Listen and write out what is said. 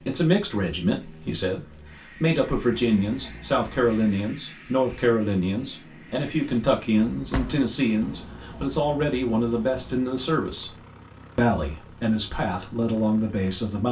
"It's a mixed regiment," he said, "made up of Virginians, South Carolinians, North Carolinians, and a few Kentuckians and Tennesseeans, but it's already one of the best in the service." A valley and its path led along the base of the mountain.